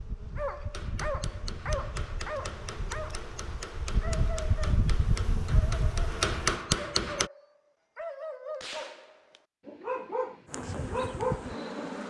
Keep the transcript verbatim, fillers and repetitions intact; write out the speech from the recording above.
Woo!